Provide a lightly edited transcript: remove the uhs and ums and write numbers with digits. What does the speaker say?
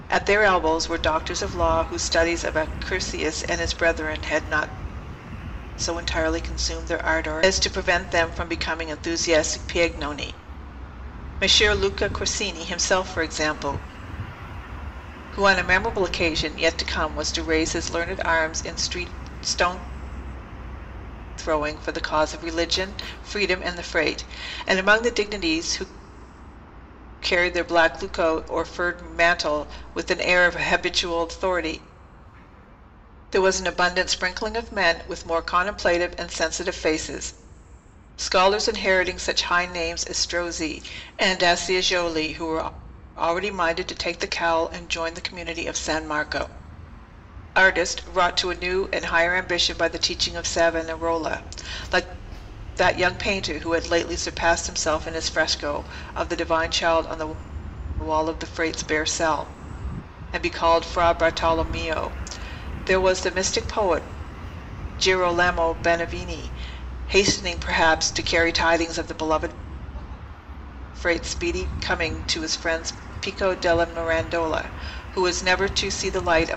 At their elbows were doctors of law whose studies of Accursius and his brethren had not so entirely consumed their ardor as to prevent them from becoming enthusiastic Piagnoni. Messer Luca Corsini himself, for example, who on a memorable occasion yet to come was to raise his learned arms in street stone throwing for the cause of religion, freedom, and the Frate, and among the dignitaries who carried their black lucco or furred mantle with an air of habitual authority, there was an abundant sprinkling of men with more contemplative and sensitive faces, scholars inheriting such high names as Strozzi and Acciajuoli, who were already minded to take the cowl and join the community of San Marco. Artists wrought to a new and higher ambition by the teaching of Savonarola, like that young painter who had lately surpassed himself in his fresco of the Divine Child on the wall of the Frate's bare cell, and be called Fra Bartolomeo. There was the mystic poet Girolamo Beneveni, hastening perhaps to carry tidings of the beloved Frate's speedy coming to his friends Pico della Mirandola, who was never to see the light